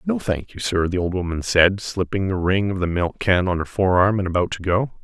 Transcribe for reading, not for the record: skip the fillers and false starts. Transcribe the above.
"No, thank you, sir," the old woman said, slipping the ring of the milk can on her forearm and about to go.